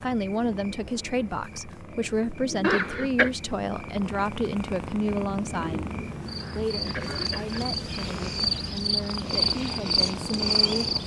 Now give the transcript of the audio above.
Finally, one of them took his trade box, which represented 3 years' toil, and dropped it into a canoe alongside. Later, I met Kennedy and learned that he had been similarly